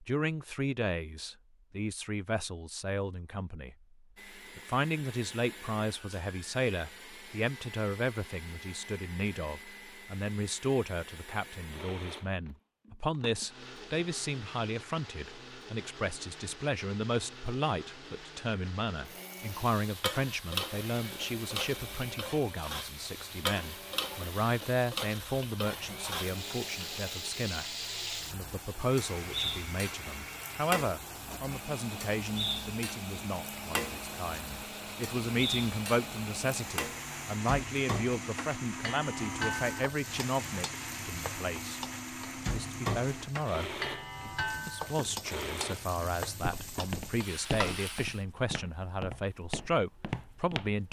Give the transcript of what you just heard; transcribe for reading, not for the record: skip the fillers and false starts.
During 3 days, these 3 vessels sailed in company. But finding that his late prize was a heavy sailer, he emptied her of everything that he stood in need of, and then restored her to the captain with all his men. Upon this, Davis seemed highly affronted, and expressed his displeasure in the most polite but determined manner. Inquiring of the Frenchmen, they learned that she was a ship of 24 guns and 60 men. When arrived there, they informed the merchants of the unfortunate death of Skinner, and of the proposal which had been made to them. However, on the present occasion, the meeting was not one of its kind. It was a meeting convoked of necessity, and likely in view of the threatened calamity to affect every chinovnik in the place. It was to be buried tomorrow. This was true so far as that, on the previous day, the official in question had had a fatal stroke, probably